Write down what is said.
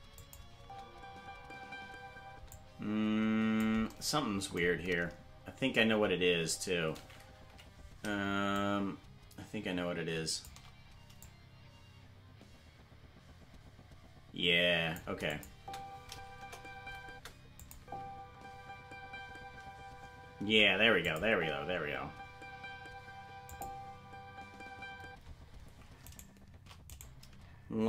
Something's weird here. I think I know what it is, too. I think I know what it is. Yeah, okay. Yeah, there we go, there we go, there we go.